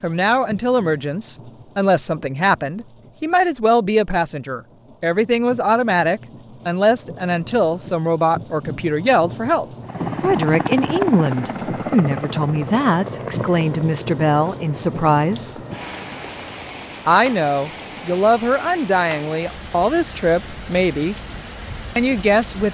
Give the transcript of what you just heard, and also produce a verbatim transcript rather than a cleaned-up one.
From now until emergence, unless something happened, he might as well be a passenger. Everything was automatic, unless and until some robot or computer yelled for help. Frederick in England? You never told me that, exclaimed Mister Bell in surprise. I know. You'll love her undyingly all this trip, maybe. Can you guess with